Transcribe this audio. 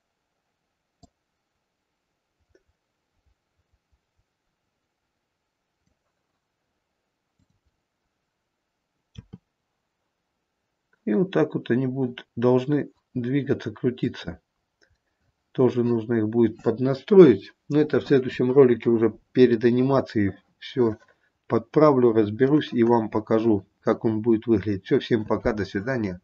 И вот так вот они должны двигаться, крутиться. Тоже нужно их будет поднастроить. Но это в следующем ролике уже перед анимацией все подправлю, разберусь и вам покажу, как он будет выглядеть. Все, всем пока, до свидания.